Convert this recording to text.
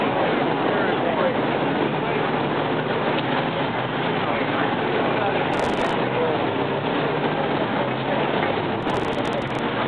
(no speech)